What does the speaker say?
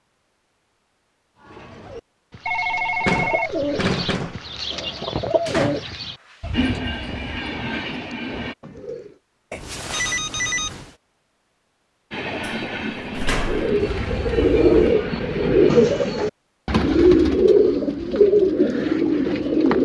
(no speech)